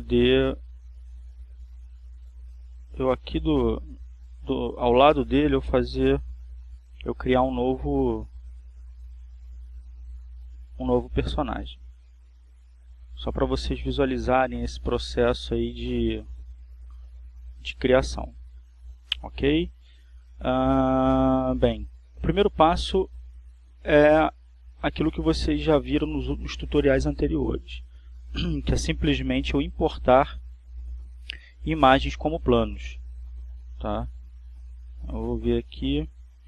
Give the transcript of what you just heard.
eu aqui ao lado dele eu criar um novo personagem. Só para vocês visualizarem esse processo aí de criação. Ok? Bem, o primeiro passo é aquilo que vocês já viram nos tutoriais anteriores, que é simplesmente eu importar imagens como planos. Tá? Eu vou ver aqui,